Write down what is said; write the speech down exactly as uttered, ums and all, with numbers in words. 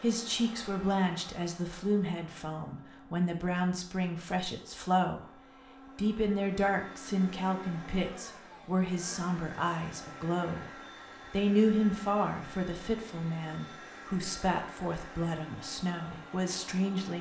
His cheeks were blanched as the flume-head foam when the brown spring freshets flow. Deep in their dark sincalcon pits were his somber eyes aglow. They knew him far for the fitful man who spat forth blood on the snow, was strangely